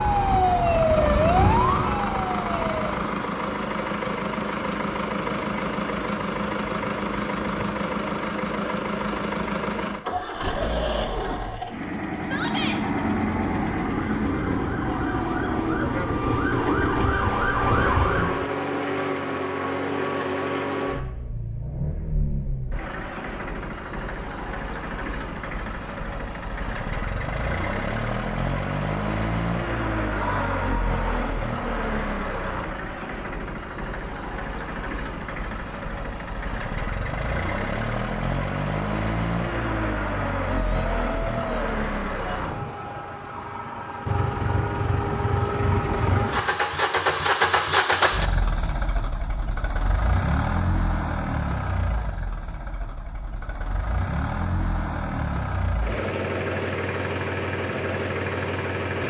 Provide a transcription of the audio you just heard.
(no speech)